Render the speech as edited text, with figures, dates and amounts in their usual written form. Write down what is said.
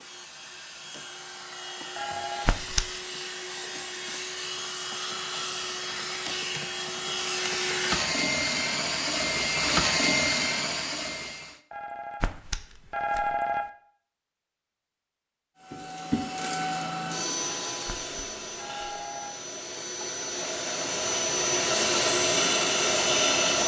(no speech)